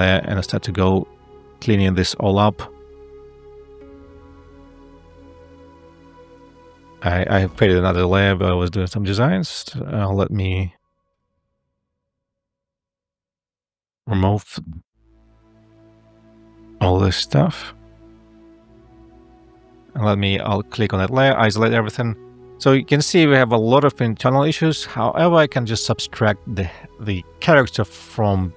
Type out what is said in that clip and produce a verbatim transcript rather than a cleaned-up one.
uh, and I start to go cleaning this all up. I, I have created another layer, but I was doing some designs. Uh, let me remove all this stuff. And let me, I'll click on that layer, isolate everything. So you can see we have a lot of internal issues. However, I can just subtract the, the character from